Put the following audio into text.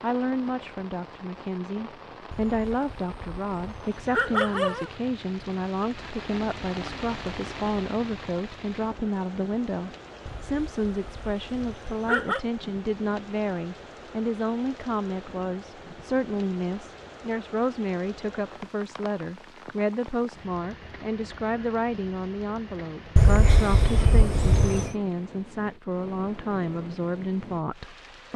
I learned much from Dr. Mackenzie, and I love Dr. Rod, excepting on those occasions when I long to pick him up by the scruff of his fallen overcoat and drop him out of the window. Simpson's expression of polite attention did not vary, and his only comment was, "Certainly, miss." Nurse Rosemary took up the first letter, read the postmark, and described the writing on the envelope. Garth dropped his face into his hands and sat for a long time absorbed in thought.